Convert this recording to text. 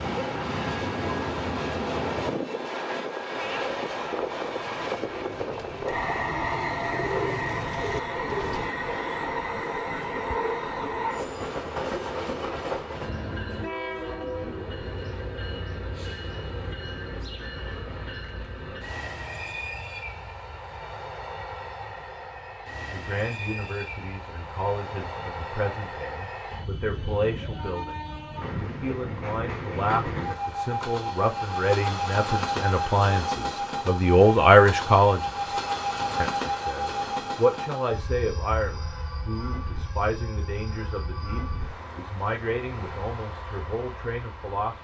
The grand universities and colleges of the present day, with their palatial buildings, would feel inclined to laugh at the simple, rough-and-ready methods and appliances of the old Irish colleges. Francis said, "What shall I say of Ireland, who, despising the dangers of the deep, is migrating with almost her whole train of philosophers